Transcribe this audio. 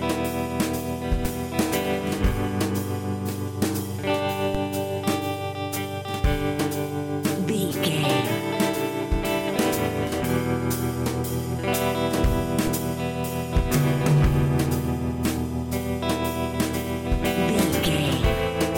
(no speech)